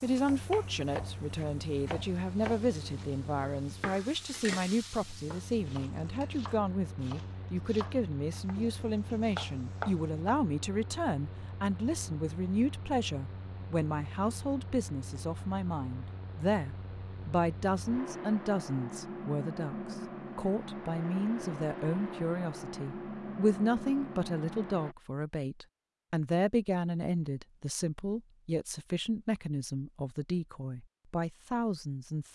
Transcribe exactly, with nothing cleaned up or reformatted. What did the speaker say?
"It is unfortunate," returned he, "that you have never visited the environs, for I wish to see my new property this evening, and had you gone with me, you could have given me some useful information. You will allow me to return and listen with renewed pleasure when my household business is off my mind." There, by dozens and dozens, were the ducks, caught by means of their own curiosity, with nothing but a little dog for a bait. And there began and ended the simple yet sufficient mechanism of the decoy. By thousands and